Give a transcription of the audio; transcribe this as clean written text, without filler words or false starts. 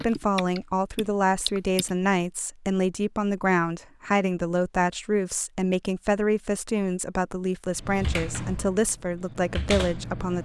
been falling all through the last 3 days and nights, and lay deep on the ground, hiding the low thatched roofs and making feathery festoons about the leafless branches until Lisford looked like a village upon the